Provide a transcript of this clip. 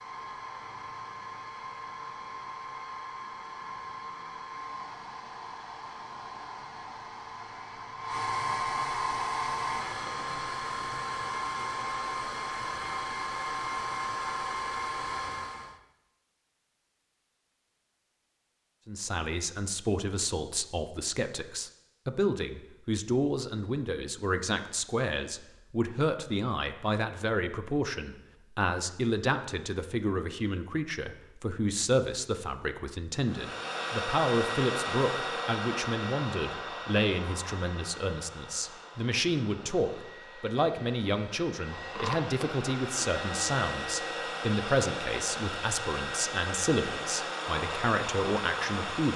Sallies and sportive assaults of the skeptics. A building whose doors and windows were exact squares would hurt the eye by that very proportion, as ill-adapted to the figure of a human creature for whose service the fabric was intended. The power of Philip's brook, at which men wondered, lay in his tremendous earnestness. The machine would talk, but like many young children, it had difficulty with certain sounds, in the present case with aspirants and syllables, by the character or action of